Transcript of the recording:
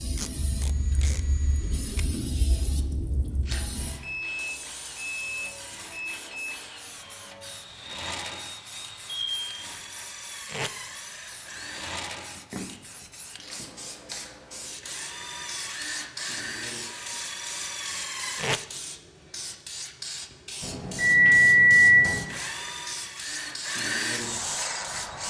(no speech)